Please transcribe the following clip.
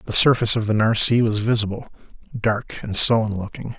The surface of the Narsee was visible, dark and sullen-looking.